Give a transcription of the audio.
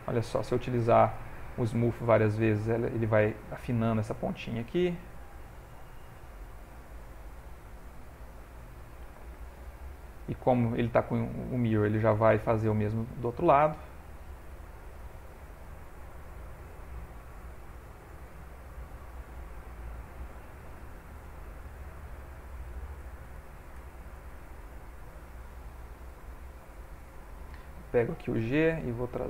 Olha só, se eu utilizar o smooth várias vezes, ele vai afinando essa pontinha aqui. E como ele está com o mirror, ele já vai fazer o mesmo do outro lado. Pego aqui o G e vou